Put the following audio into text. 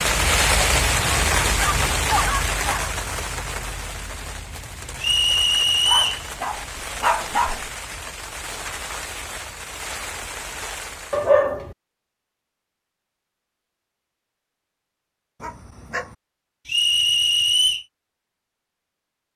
(no speech)